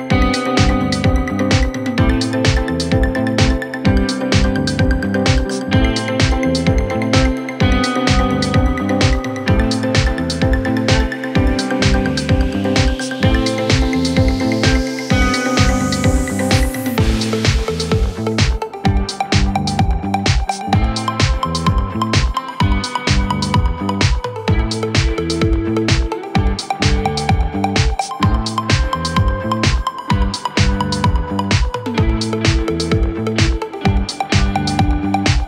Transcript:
(no speech)